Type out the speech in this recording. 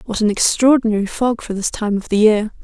What an extraordinary fog for this time of the year.